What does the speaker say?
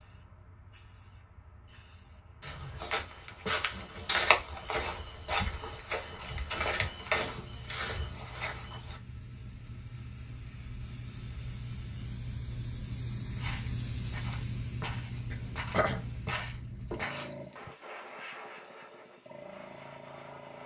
(no speech)